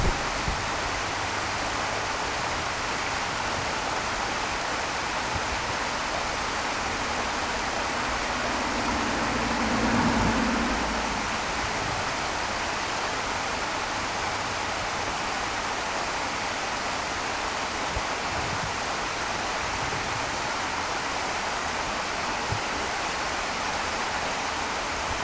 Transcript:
(no speech)